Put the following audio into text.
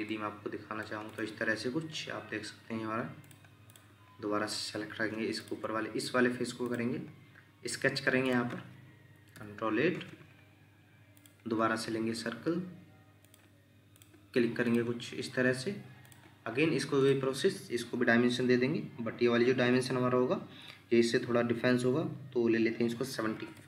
यदि मैं आपको दिखाना चाहूँ तो इस तरह से कुछ आप देख सकते हैं। हमारा दोबारा से सेलेक्ट करेंगे, इसके ऊपर वाले इस वाले फेस को करेंगे, स्केच करेंगे यहाँ पर, कंट्रोल-8, दोबारा से लेंगे सर्कल, क्लिक करेंगे कुछ इस तरह से। अगेन इसको भी प्रोसेस, इसको भी डायमेंशन दे देंगे, बट ये वाली जो डायमेंशन हमारा होगा ये इससे थोड़ा डिफरेंस होगा, तो ले लेते हैं इसको 70।